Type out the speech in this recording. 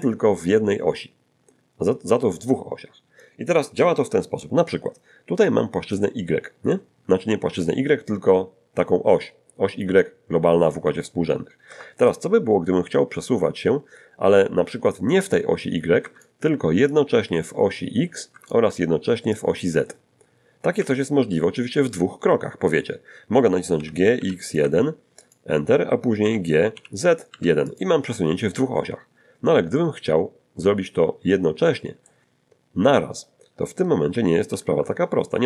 tylko w jednej osi. Za to w dwóch osiach. I teraz działa to w ten sposób. Na przykład tutaj mam płaszczyznę Y, nie? Znaczy nie płaszczyznę Y, tylko taką oś. Oś Y globalna w układzie współrzędnych. Teraz co by było, gdybym chciał przesuwać się, ale na przykład nie w tej osi Y, tylko jednocześnie w osi X oraz jednocześnie w osi Z. Takie coś jest możliwe oczywiście w dwóch krokach, powiecie. Mogę nacisnąć G, X1, Enter, a później G, Z1 i mam przesunięcie w dwóch osiach. No ale gdybym chciał zrobić to jednocześnie, naraz, to w tym momencie nie jest to sprawa taka prosta.